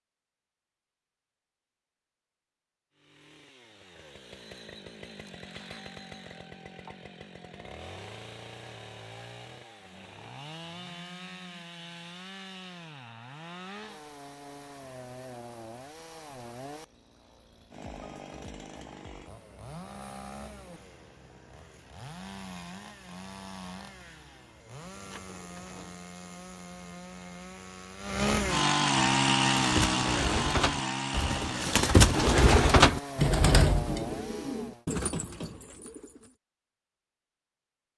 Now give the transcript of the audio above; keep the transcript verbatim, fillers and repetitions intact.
(no speech)